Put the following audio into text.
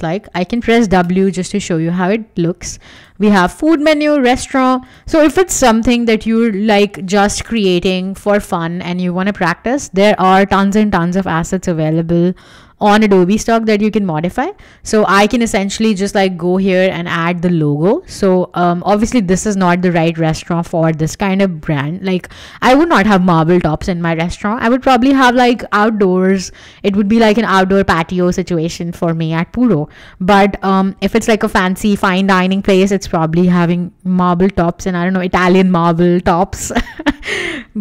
like. I can press W just to show you how it looks. We have food menu, restaurant. So if it's something that you're like just creating for fun and you want to practice, there are tons and tons of assets available on Adobe Stock that you can modify. So I can essentially just like go here and add the logo. So obviously this is not the right restaurant for this kind of brand. Like I would not have marble tops in my restaurant. I would probably have like outdoors. It would be like an outdoor patio situation for me at Puro. But if it's like a fancy fine dining place, it's probably having marble tops and I don't know, Italian marble tops.